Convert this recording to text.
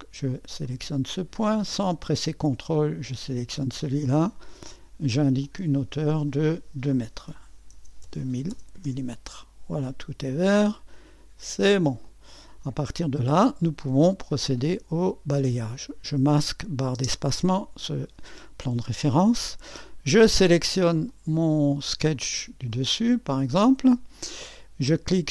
je sélectionne ce point, sans presser CTRL, je sélectionne celui-là, j'indique une hauteur de 2 mètres, 2000 mm. Voilà, tout est vert, c'est bon. À partir de là, nous pouvons procéder au balayage. Je masque barre d'espacement, ce plan de référence. Je sélectionne mon sketch du dessus, par exemple. Je clique